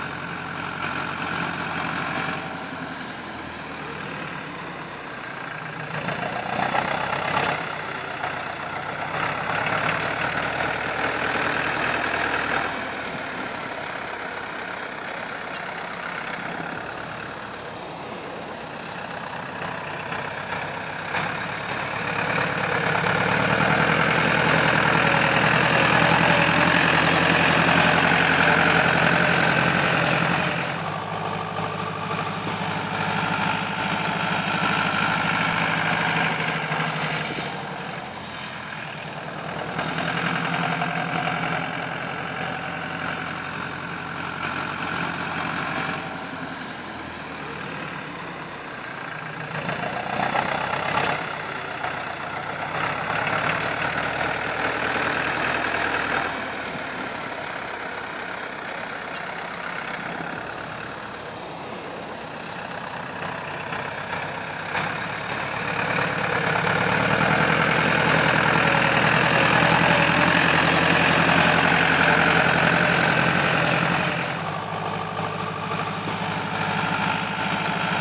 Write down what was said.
(no speech)